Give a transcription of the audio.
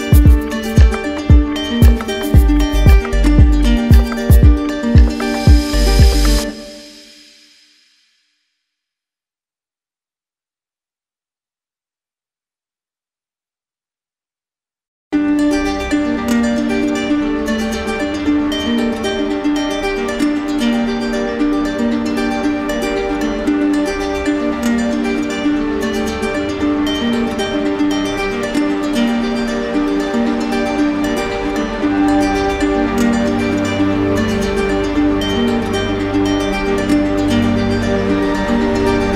(no speech)